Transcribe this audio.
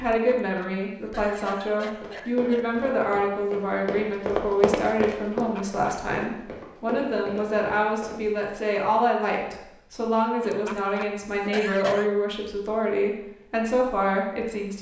had a good memory, replied Sancho. You would remember the articles of our agreement before we started from home this last time. One of them was that I was to be let say all I liked, so long as it was not against my neighbour or your worship's authority; and so far, it seems